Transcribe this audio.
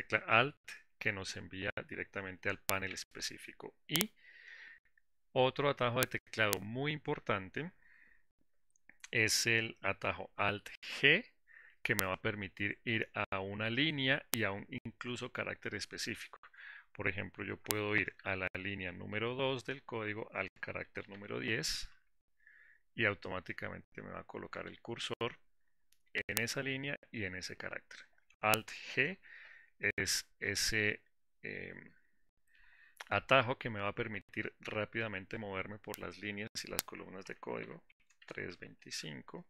tecla Alt, que nos envía directamente al panel específico. Y otro atajo de teclado muy importante es el atajo Alt G, que me va a permitir ir a una línea y a un incluso carácter específico. Por ejemplo, yo puedo ir a la línea número 2 del código, al carácter número 10, y automáticamente me va a colocar el cursor en esa línea y en ese carácter. Alt G es ese atajo que me va a permitir rápidamente moverme por las líneas y las columnas de código. 325.